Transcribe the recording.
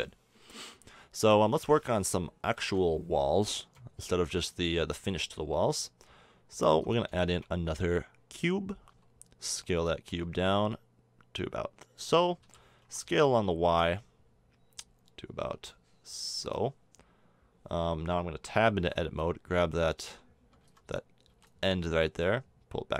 Good. So let's work on some actual walls instead of just the finish to the walls. So we're going to add in another cube. Scale that cube down to about so. Scale on the Y to about so. Now I'm going to tab into edit mode, grab that end right there, pull it back